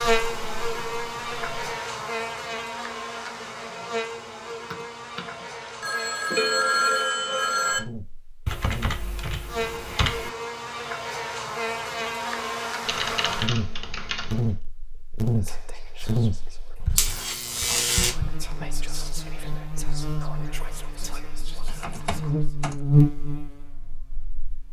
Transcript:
(no speech)